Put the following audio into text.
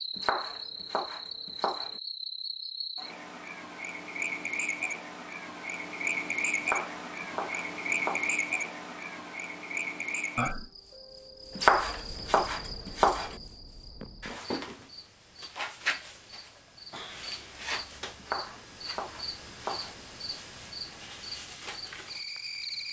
(no speech)